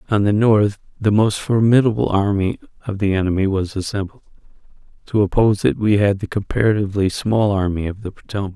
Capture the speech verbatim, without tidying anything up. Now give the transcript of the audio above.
On the north, the most formidable army of the enemy was assembled. To oppose it, we had the comparatively small army of the Potomac.